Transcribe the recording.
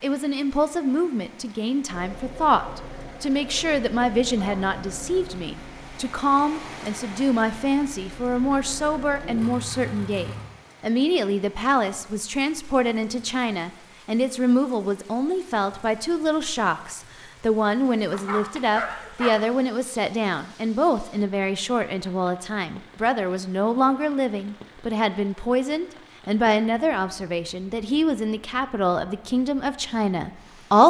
It was an impulsive movement to gain time for thought, to make sure that my vision had not deceived me, to calm and subdue my fancy for a more sober and more certain gaze. Immediately the palace was transported into China, and its removal was only felt by two little shocks, the one when it was lifted up, the other when it was set down, and both in a very short interval of time. Brother was no longer living, but had been poisoned, and by another observation that he was in the capital of the Kingdom of China. All